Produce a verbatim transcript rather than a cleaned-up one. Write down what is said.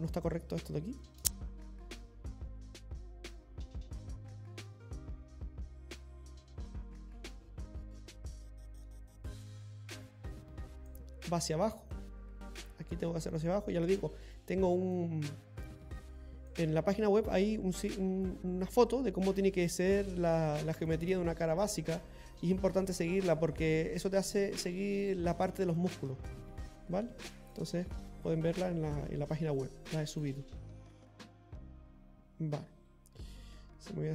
¿No está correcto esto de aquí? Va hacia abajo. Aquí tengo que hacerlo hacia abajo. Ya lo digo, tengo un... En la página web hay un, un, una foto de cómo tiene que ser la, la geometría de una cara básica. Y es importante seguirla porque eso te hace seguir la parte de los músculos, ¿vale? Entonces pueden verla en la, en la página web. La he subido. Vale. Se me voy a